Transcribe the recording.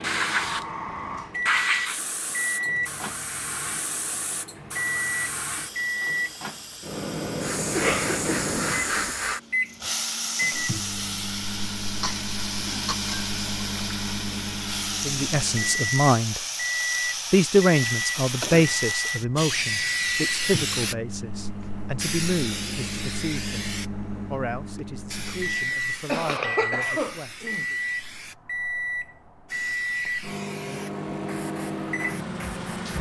The essence of mind. These derangements are the basis of emotion, its physical basis, and to be moved is to perceive them, or else it is the secretion of the saliva or of the sweat.